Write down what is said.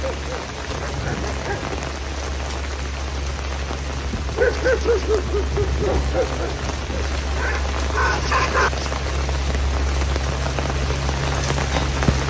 (no speech)